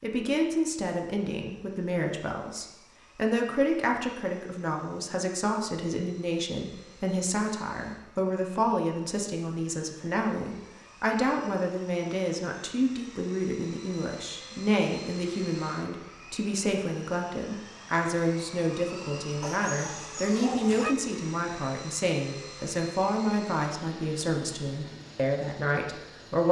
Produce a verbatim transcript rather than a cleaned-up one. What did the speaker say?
It begins instead of ending with the marriage bells. And though critic after critic of novels has exhausted his indignation and his satire over the folly of insisting on these as a finale, I doubt whether the demand is not too deeply rooted in the English, nay, in the human mind, to be safely neglected. As there is no difficulty in the matter, there need be no conceit on my part in saying that so far my advice might be of service to him. There that night,